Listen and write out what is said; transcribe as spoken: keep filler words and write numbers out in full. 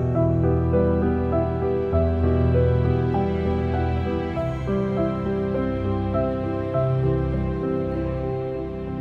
(no speech)